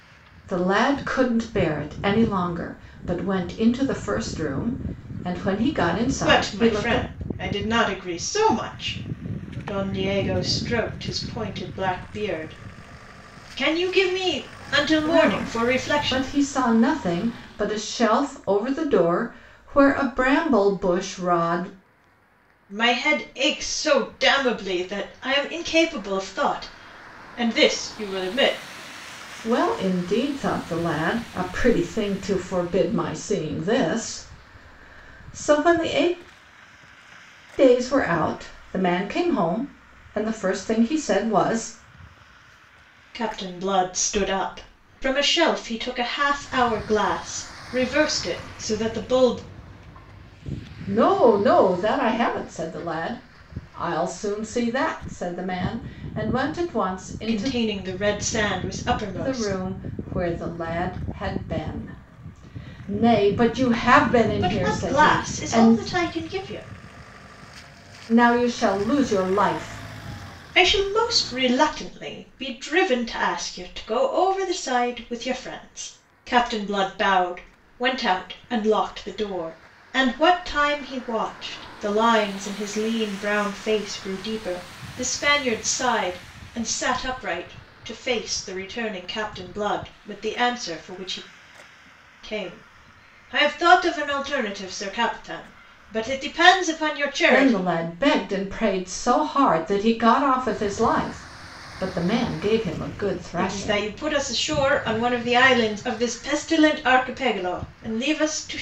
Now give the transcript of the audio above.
The lad couldn't bear it any longer, but went into the first room, and when he got inside... But, my friend, I did not agree so much. Don Diego stroked his pointed black beard. Can you give me until morning for reflection? But he saw nothing but a shelf over the door where a bramble bush rod... My head aches so damnably that I am incapable of thought, and this you will admit. Well, indeed, thought the lad, a pretty thing to forbid my seeing this. So when the 8 days were out, the man came home, and the first thing he said was... Captain Blood stood up. From a shelf he took a half-hour glass, reversed it so that the bulb... No, that I haven't, said the lad. I'll soon see that, said the man, and went at once into... Containing the red sand was uppermost. The room where the lad had been. Nay, but you have been in here, said he. But what glass is all that I can give you? Now you shall lose your life. I shall most reluctantly be driven to ask you to go over the side with your friends. Captain Blood bowed, went out, and locked the door. And what time he watched, the lines in his lean brown face grew deeper. The Spaniard sighed and sat upright to face the returning Captain Blood with the answer for which he came. I have thought of an alternative, Sir Capitan, but it depends upon your charity. Then the lad begged and prayed so hard that he got off with his life, but the man gave him a good thrashing. It is that you put us ashore on one of the islands of this pestilent archipelago, and leave us to